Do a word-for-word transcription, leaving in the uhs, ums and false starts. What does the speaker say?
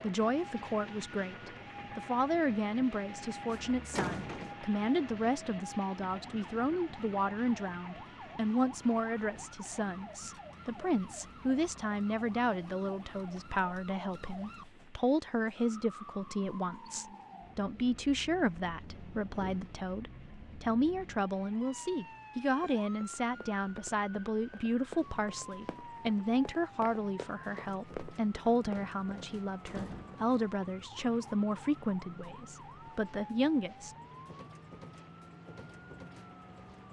The joy of the court was great. The father again embraced his fortunate son, commanded the rest of the small dogs to be thrown into the water and drowned, and once more addressed his sons. The prince, who this time never doubted the little toads' power to help him, told her his difficulty at once. "Don't be too sure of that," replied the toad. "Tell me your trouble and we'll see." He got in and sat down beside the beautiful Parsley, and thanked her heartily for her help, and told her how much he loved her. Elder brothers chose the more frequented ways, but the youngest